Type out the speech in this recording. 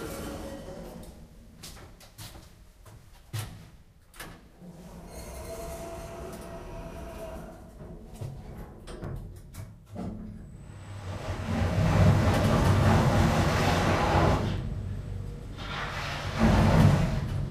(no speech)